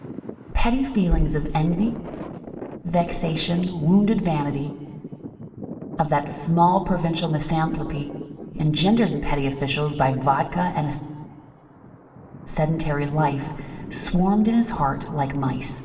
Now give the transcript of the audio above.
Petty feelings of envy, vexation, wounded vanity, of that small provincial misanthropy engendered in petty officials by vodka and a sedentary life, swarmed in his heart like mice.